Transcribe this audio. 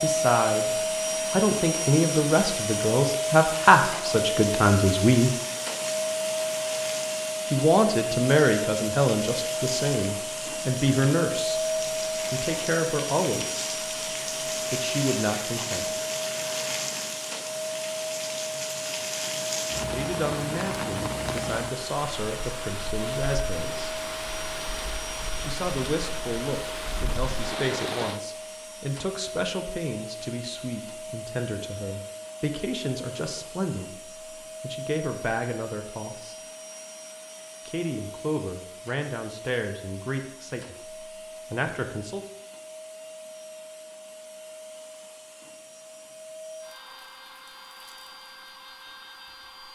Besides, I don't think any of the rest of the girls have half such good times as we. He wanted to marry Cousin Helen just the same, and be her nurse, and take care of her always, but she would not consent. Waited on the napkin beside the saucer of the crimson raspberries. She saw the wistful look in Elsie's face at once, and took special pains to be sweet and tender to her. Vacations are just splendid, and she gave her bag another toss. Katy and Clover ran downstairs in great excitement, and after consulting,